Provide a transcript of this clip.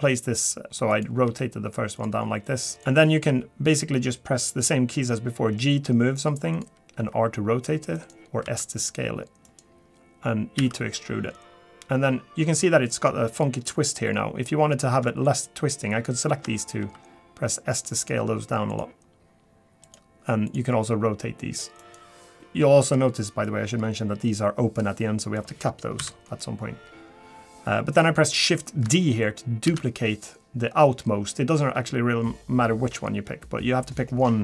place this. So I rotated the first one down like this. And then you can basically just press the same keys as before. G to move something, and R to rotate it, or S to scale it, and E to extrude it. And then you can see that it's got a funky twist here now. If you wanted to have it less twisting, I could select these two, press S to scale those down a lot. And you can also rotate these. You'll also notice, by the way, I should mention that these are open at the end, so we have to cap those at some point. But then I pressed Shift D here to duplicate the outmost. It doesn't actually really matter which one you pick, but you have to pick one